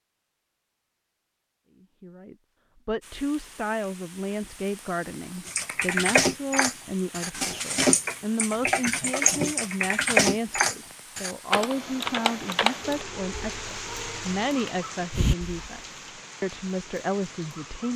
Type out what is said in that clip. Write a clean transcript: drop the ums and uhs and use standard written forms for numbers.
He writes, but two styles of landscape gardening, the natural and the artificial. In the most enchanting of natural landscapes, there will always be found a defect or an excess, many excesses and defects. To Mr. Ellison's attention.